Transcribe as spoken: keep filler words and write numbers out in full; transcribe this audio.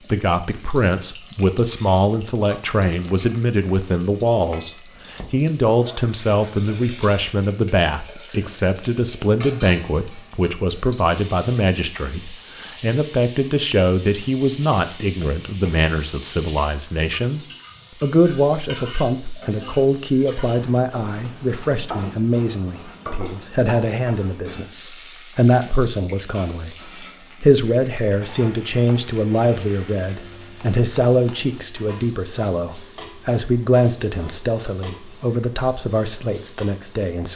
The Gothic prince, with a small and select train, was admitted within the walls. He indulged himself in the refreshment of the bath, accepted a splendid banquet, which was provided by the magistrate, and affected to show that he was not ignorant of the manners of civilized nations. A good wash at the pump and a cold key applied to my eye refreshed me amazingly. Pedes had had a hand in the business, and that person was Conway. His red hair seemed to change to a livelier red, and his sallow cheeks to a deeper sallow, as we glanced at him stealthily over the tops of our slates the next day in